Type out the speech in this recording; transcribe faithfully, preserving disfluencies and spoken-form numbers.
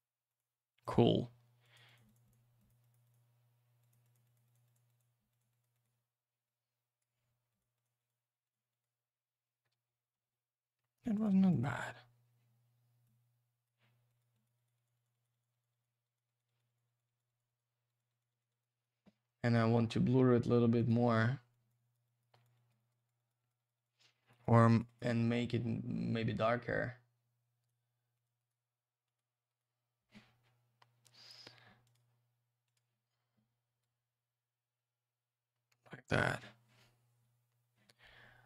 Cool. It was not bad. And I want to blur it a little bit more. Or, and make it maybe darker. Like that.